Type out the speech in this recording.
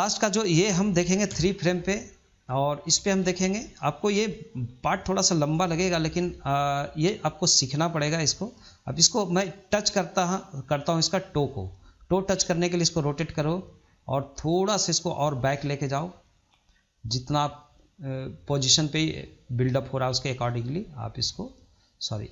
Last का जो ये हम देखेंगे 3 फ्रेम पे, और इस पे हम देखेंगे। आपको ये पार्ट थोड़ा सा लंबा लगेगा, लेकिन ये आपको सीखना पड़ेगा इसको। अब इसको मैं टच करता हूँ इसका टो टच करने के लिए इसको रोटेट करो और थोड़ा सा इसको और बैक लेके जाओ, जितना आप पोजीशन पे बिल्डअप हो रहा है उसके अकॉर्डिंगली आप इसको